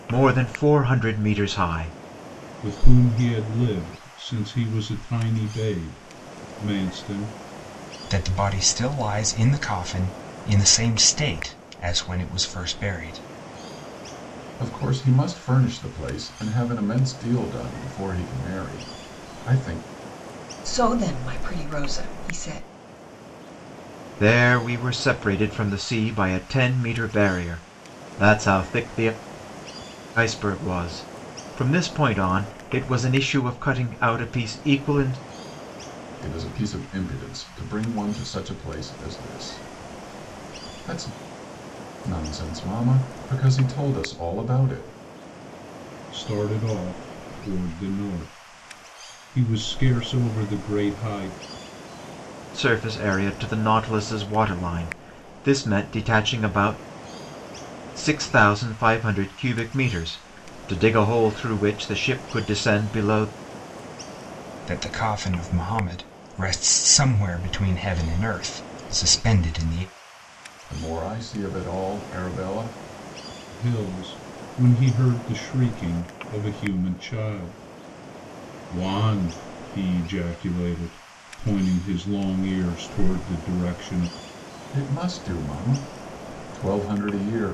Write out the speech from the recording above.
more than 400 meters high, with whom he had lived since he was a tiny babe, Manston. That the body still lies in the coffin in the same state as when it was first buried. Of course, he must furnish the place and have an immense deal done before he can marry, I think. So then, my pretty Rosa, he said. There we were separated from the sea by a 10-meter barrier. That's how thick the iceberg was. From this point on, it was an issue of cutting out a piece equal in... It is a piece of impudence to bring one to such a place as this. That's nonsense, Mama, because he told us all about it. Started off toward the north. He was scarce over the great height. Surface area to the Nautilus's waterline. This meant detaching about 6,500 cubic meters, to dig a hole through which the ship could descend below. That the coffin of Muhammad rests somewhere between heaven and earth, suspended in the... The more I see of it all, Arabella... Hills, when he heard the shrieking of a human child. Juan, he ejaculated, pointing his long ears toward the direction. It must do, Mama. 1,200 a year.